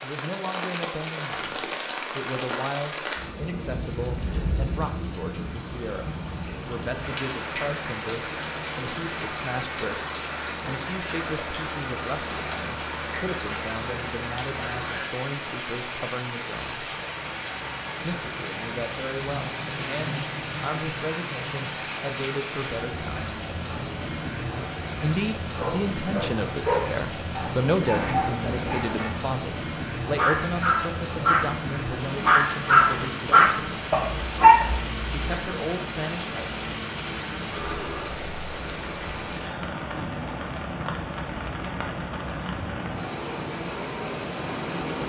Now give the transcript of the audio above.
It was no longer an abandoned house. It was a wild, inaccessible, and rocky gorge of the Sierra, where vestiges of charred timber, and heaps of smashed bricks, and a few shapeless pieces of rusted iron could have been found under the matted mass of thorny creepers covering the ground. Mr. Peter knew that very well, and, armed with resignation, had waited for better times. Indeed, the intention of this affair, though no doubt premeditated in the closet, lay open on the surface of the document for limitations and releases. She kept her old Spanish type.